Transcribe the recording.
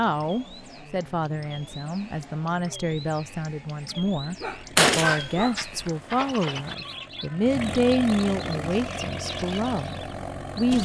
"Now," said Father Anselm, as the monastery bell sounded once more, "if our guests will follow us, the midday meal awaits us below. We